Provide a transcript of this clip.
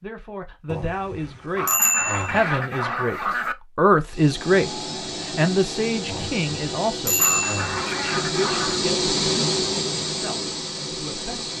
Therefore, the Tao is great, heaven is great, earth is great, and the sage king is also great.